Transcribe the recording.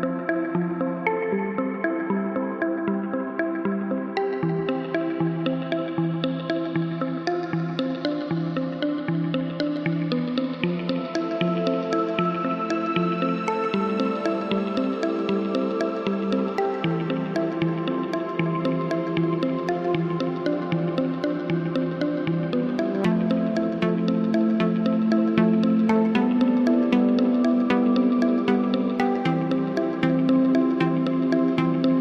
(no speech)